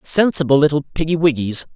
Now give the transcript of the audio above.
Sensible little piggy wiggies.